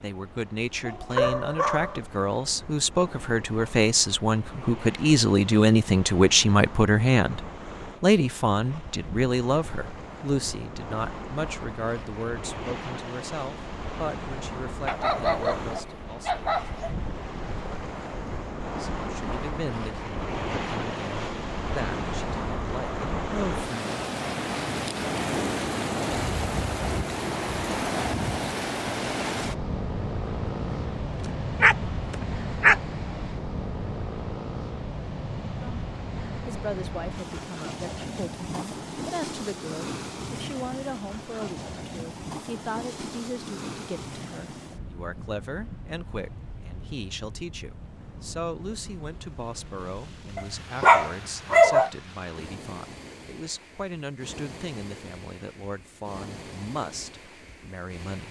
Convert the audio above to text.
They were good-natured, plain, unattractive girls who spoke of her to her face as one who could easily do anything to which she might put her hand. Lady Fawn did really love her. Lucy did not much regard the words spoken to herself, but when she reflected that it must also should it have been that he would come again, that she did not like. Oh, friend. His brother's wife had become objectionable to him, but as to the girl, if she wanted a home for a week or two, he thought it to be his duty to give it to her. You are clever and quick, and he shall teach you. So Lucy went to Bobsborough and was afterwards accepted by Lady Fawn. It was quite an understood thing in the family that Lord Fawn must marry money.